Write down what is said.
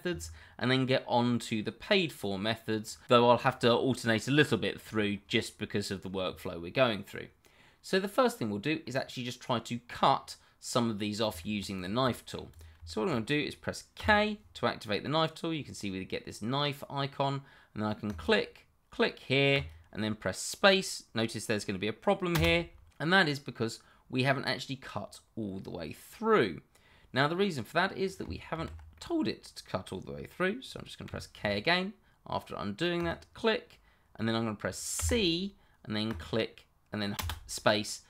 methods and then get on to the paid for methods, though I'll have to alternate a little bit through just because of the workflow we're going through. So the first thing we'll do is actually just try to cut some of these off using the knife tool. So what I'm going to do is press K to activate the knife tool. You can see we get this knife icon, and then I can click here and then press space. Notice there's going to be a problem here, and that is because we haven't actually cut all the way through. Now the reason for that is that we haven't told it to cut all the way through, so I'm just going to press K again. After undoing that, click, and then I'm going to press C and then click and then space